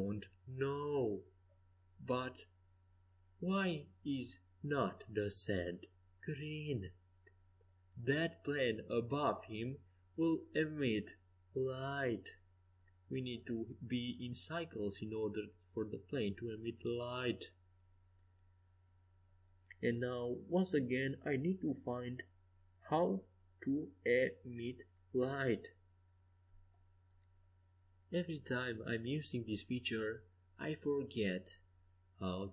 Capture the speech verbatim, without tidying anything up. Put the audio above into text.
don't know. But why is not the sand green? That plane above him will emit light. We need to be in cycles in order for the plane to emit light. And now, once again, I need to find how to emit light. Every time I'm using this feature, I forget how